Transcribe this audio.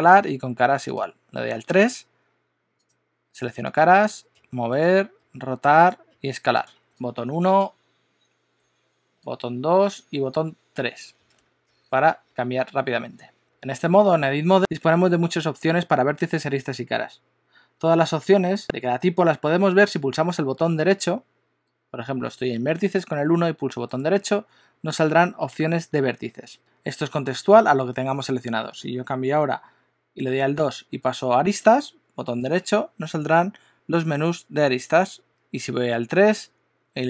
y con caras igual. Le doy al 3, selecciono caras, mover, rotar y escalar. Botón 1, botón 2 y botón 3 para cambiar rápidamente. En este modo, en Edit Mode, disponemos de muchas opciones para vértices, aristas y caras. Todas las opciones de cada tipo las podemos ver si pulsamos el botón derecho. Por ejemplo, estoy en vértices con el 1 y pulso botón derecho, nos saldrán opciones de vértices. Esto es contextual a lo que tengamos seleccionado. Si yo cambio ahora y le doy al 2 y paso a aristas, botón derecho, nos saldrán los menús de aristas. Y si voy al 3 y